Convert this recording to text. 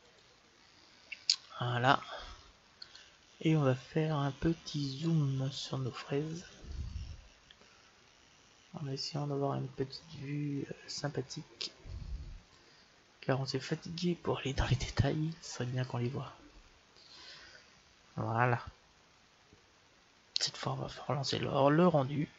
Voilà. Et on va faire un petit zoom sur nos fraises en essayant d'avoir une petite vue sympathique, car on s'est fatigué pour aller dans les détails, ce serait bien qu'on les voit. Voilà. Cette fois on va faire relancer le rendu.